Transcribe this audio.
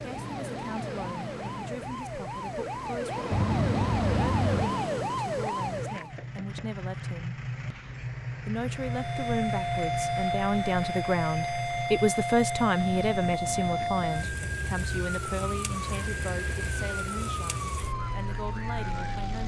Dressing his account alone, he drew from his pocket a book closed with and which never left him. The notary left the room backwards and bowing down to the ground. It was the first time he had ever met a similar client, come to you in the pearly, enchanted boat with a sail of moonshine, and the golden lady will play home